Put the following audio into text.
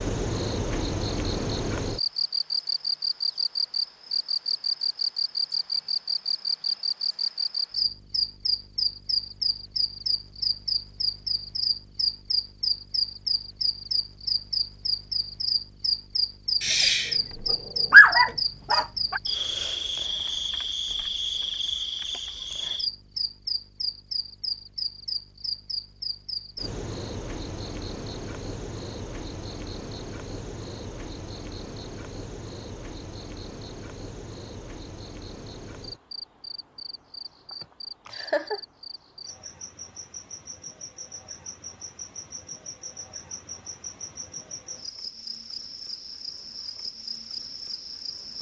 (no speech)